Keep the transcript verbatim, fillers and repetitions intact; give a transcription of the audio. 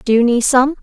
Do you need some?